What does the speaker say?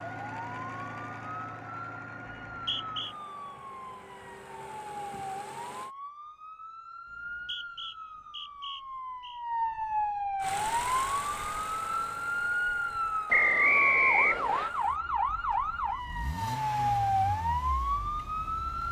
(no speech)